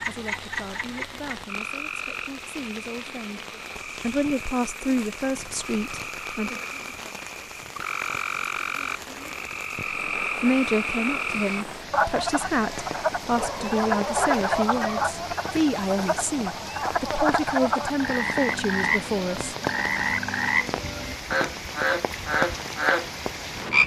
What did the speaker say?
As he left the club, he looked about him as though expecting to see his old friend, and when he had passed through the first street, the Major came up to him, touched his hat, asked to be allowed to say a few words. V.I.N.C. The portico of the Temple of Fortune is before us.